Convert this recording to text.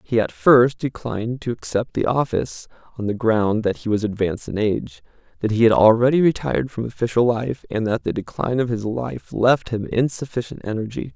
He at first declined to accept the office on the ground that he was advanced in age, that he had already retired from official life, and that the decline of his life left him insufficient energy